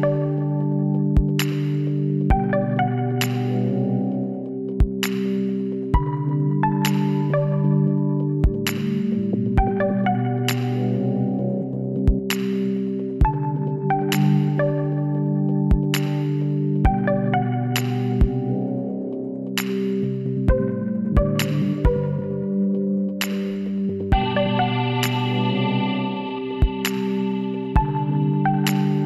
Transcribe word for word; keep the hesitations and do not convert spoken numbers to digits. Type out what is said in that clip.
(no speech)